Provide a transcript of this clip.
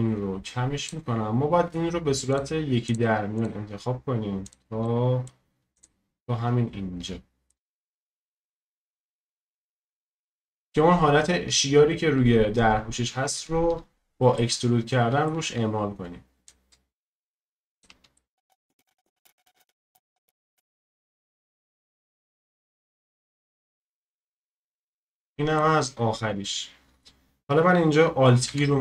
این رو کمش میکنم. ما باید این رو به صورت یکی درمیان انتخاب کنیم تا همین اینجا که اون حالت اشیاری که روی درپوشش هست رو با اکسترود کردن روش اعمال کنیم. این هم از آخریش. حالا من اینجا آلت ای رو